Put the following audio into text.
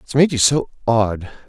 It's made you so odd.